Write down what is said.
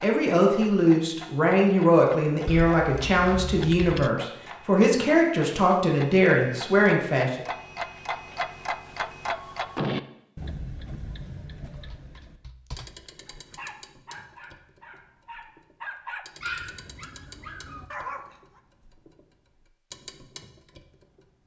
Every oath he loosed rang heroically in the ear like a challenge to the universe, for his characters talked in a daring, swearing fashion.